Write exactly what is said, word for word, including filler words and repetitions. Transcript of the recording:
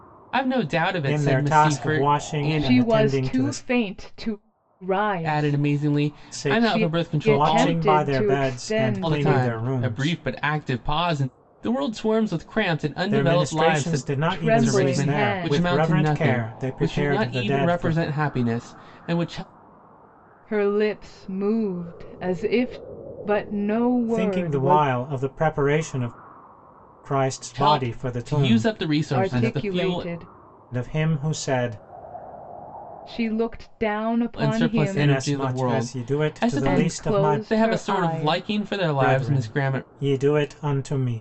I've no doubt of it, in their task of washing and she was too to faint to rise. Added amazingly, Six. I'm out for birth control. Watching by their beds and cleaning the their rooms. A brief but active pause, and the world swarms with cramped and undeveloped lives that did not even there. Which amount to nothing, care, they which do not even represent for... happiness, and which... Her lips moved as if, but no word. Thinking the while of the preparation of Christ's body for the tomb. To use up the resources, the fuel of him who said, she looked down upon him in as much world. As ye do it to the least of my. They have a sort of liking for their lives in this grammar. Ye do it unto me.